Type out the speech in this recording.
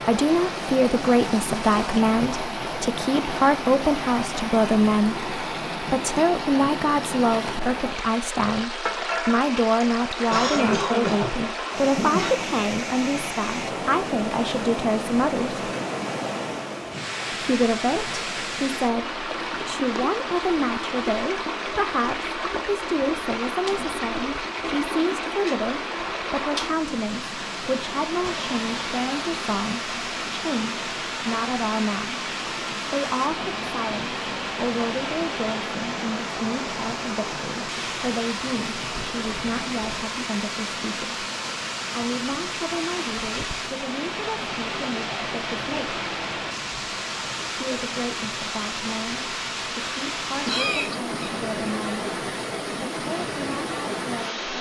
I do not fear the greatness of thy command, to keep heart open house to brother men. But till in thy God's love perfect I stand, my door not wide enough hold open. But if I could hang and be spat, I think I should do to some others. You will vote, he said, to one other matter though, perhaps, his doing so was unnecessary. He ceased for a little, but her countenance, which had not changed during his song, changed not at all now. They all kept silence, already rejoicing in this new part of victory, for they deemed she was not yet at the end of her speeches. I need not trouble my readers with the usual speech in which this is made. Fear the greatness of thy command, to keep heart open house to brother men.